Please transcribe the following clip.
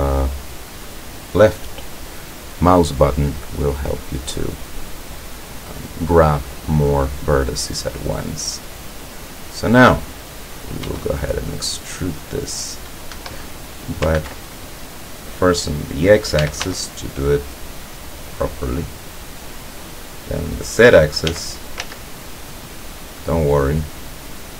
left mouse button will help you to grab more vertices at once. So now we will go ahead and extrude this, but first on the x-axis to do it properly, then the z-axis, don't worry,